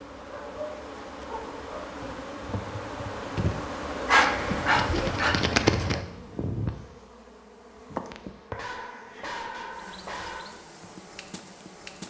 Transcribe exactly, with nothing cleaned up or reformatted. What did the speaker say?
(no speech)